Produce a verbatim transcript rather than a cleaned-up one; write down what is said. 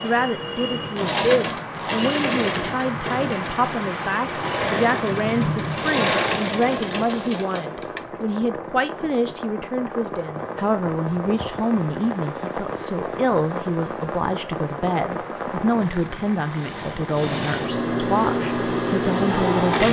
Rabbit did as he was bid, and when he was tied tight and popped on his back, the Jackal ran to the spring and drank as much as he wanted. When he had quite finished, he returned to his den. However, when he reached home in the evening, he felt so ill he was obliged to go to bed, with no one to attend on him except his old nurse, Twash, who got into a little boat